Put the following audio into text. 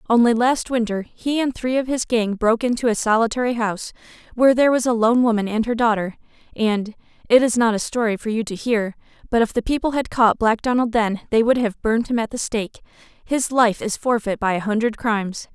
Only last winter, he and 3 of his gang broke into a solitary house where there was a lone woman and her daughter, and it is not a story for you to hear, but if the people had caught Black Donald then, they would have burned him at the stake. His life is forfeit by 100 crimes.